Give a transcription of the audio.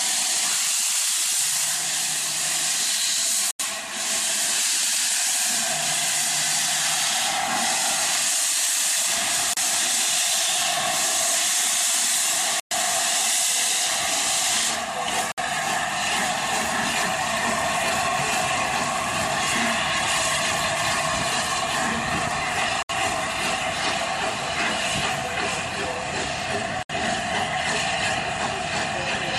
(no speech)